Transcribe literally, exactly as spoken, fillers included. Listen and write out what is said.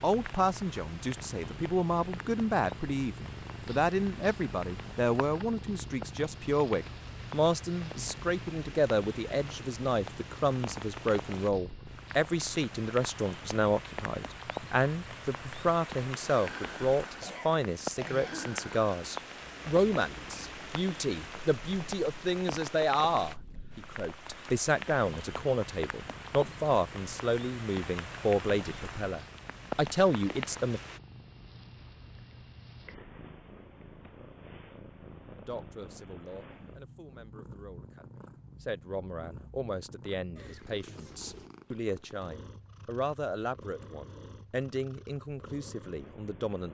Old Parson Jones used to say that people were marbled good and bad pretty even, but that in everybody there were one or two streaks just pure Whig. Marston was scraping together with the edge of his knife the crumbs of his broken roll. Every seat in the restaurant was now occupied, and the proprietor himself had brought his finest cigarettes and cigars. "Romance, beauty, the beauty of things as they are," he croaked. They sat down at a corner table, not far from the slowly moving four-bladed propeller. "I tell you, it's a... The Doctor of Civil Law and a full member of the Royal Academy," said Romeran, almost at the end of his patience. Julia chime, a rather elaborate one, ending inconclusively on the dominant